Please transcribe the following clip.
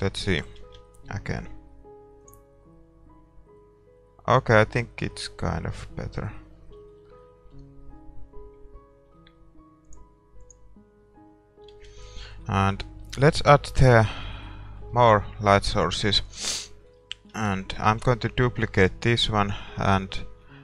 Let's see. Again. Okay, I think it's kind of better. And let's add the more light sources. And I'm going to duplicate this one and